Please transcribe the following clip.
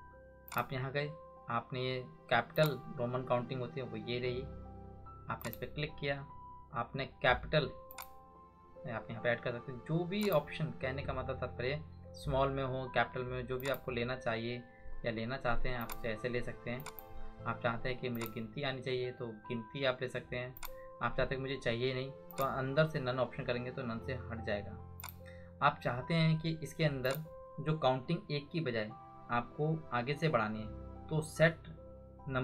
आप यहाँ गए, आपने ये कैपिटल रोमन काउंटिंग होती है वो ये रही, आपने इस पर क्लिक किया, आपने कैपिटल आप यहाँ पे ऐड कर सकते हैं। जो भी ऑप्शन, कहने का मतलब तात्पर्य स्मॉल में हो कैपिटल में हो, जो भी आपको लेना चाहिए या लेना चाहते हैं आप ऐसे ले सकते हैं। आप चाहते हैं कि मुझे गिनती आनी चाहिए तो गिनती आप ले सकते हैं, आप चाहते हैं कि मुझे चाहिए नहीं तो अंदर से नन ऑप्शन करेंगे तो नन से हट जाएगा। आप चाहते हैं कि इसके अंदर जो काउंटिंग 1 की बजाय आपको आगे से बढ़ानी है तो सेट